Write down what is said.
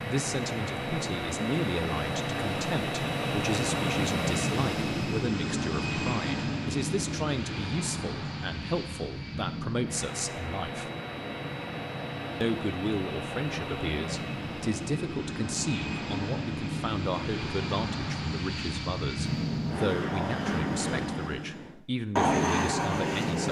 This sentiment of pity is nearly allied to contempt, which is a species of dislike with a mixture of pride. It is this trying to be useful and helpful that promotes us in life. No goodwill or friendship appears, it is difficult to conceive on what we can found our hope of advantage from the riches of others, though we naturally respect the rich, even before we discover any such